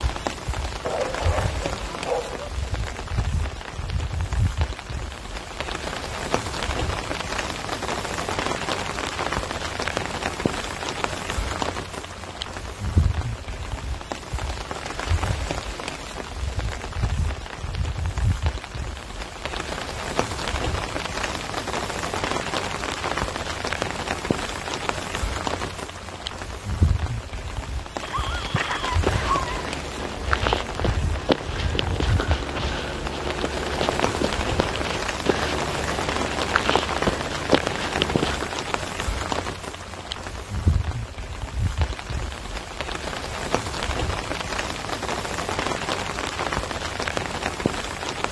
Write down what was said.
(no speech)